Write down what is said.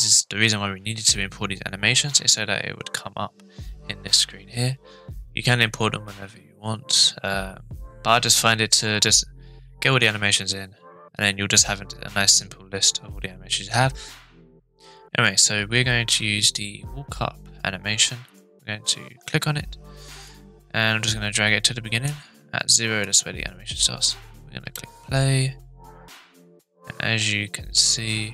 is the reason why we needed to import these animations, is so that it would come up in this screen here. You can import them whenever you want, but I just find it to just get all the animations in, and then you'll just have a nice simple list of all the animations you have. Anyway, so we're going to use the walk up animation. We're going to click on it, and I'm just going to drag it to the beginning at 0. That's where the animation starts. We're going to click play, and as you can see,